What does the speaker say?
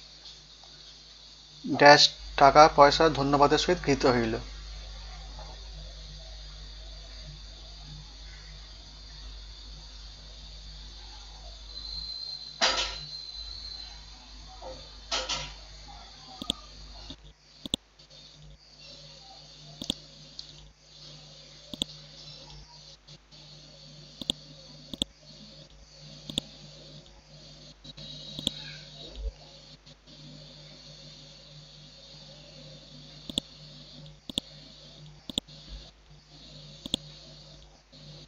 Dash টাকা পয়সা ধন্যবাদের সহিত গৃহীত হইল।